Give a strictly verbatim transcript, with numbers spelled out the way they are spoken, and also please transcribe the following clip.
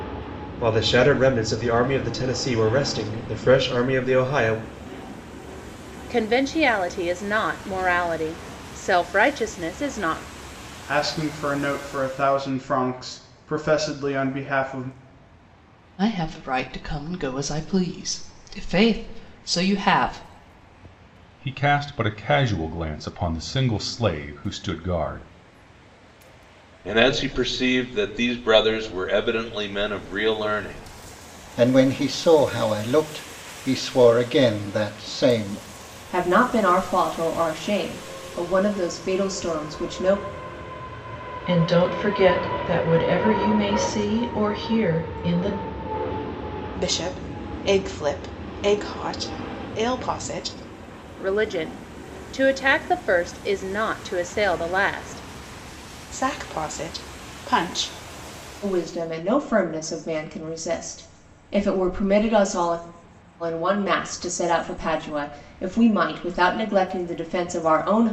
While the shattered remnants of the Army of the Tennessee were resting, the fresh Army of the Ohio. Conventionality is not morality. Self-righteousness is not. Asking for a note for a thousand francs, professedly on behalf of... I have the right to come and go as I please. Faith, so you have. He cast but a casual glance upon the single slave who stood guard. And as he perceived that these brothers were evidently men of real learning. And when he saw how I looked, he swore again that same. Have not been our fault or our shame, but one of those fatal storms which no... And don't forget that whatever you may see or hear in the... Bishop, egg flip, egg hot, ale posset. Religion. To attack the first is not to assail the last. Sack posset, punch. Wisdom and no firmness of man can resist. If it were permitted us all in one mass to set out for Padua, if we might, without neglecting the defense of our own